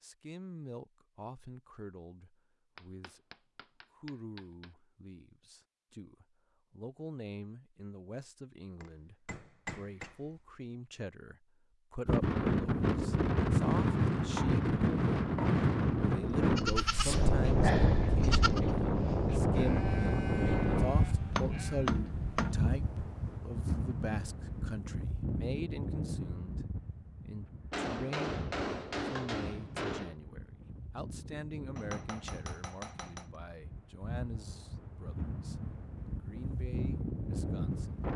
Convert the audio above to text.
Skim milk often curdled with kururu leaves. 2. Local name in the west of England for a full cream cheddar put up loaves. Soft sheep with a little goat, sometimes occasionally skim milk. Soft Port Salut type of the Basque country. Made and consumed in Touraine from May to January. Outstanding American cheddar marketed by Joanna's Brothers, Green Bay, Wisconsin.